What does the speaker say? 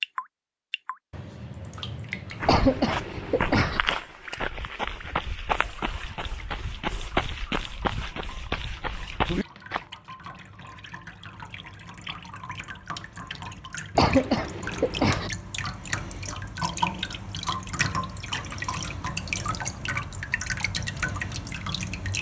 (no speech)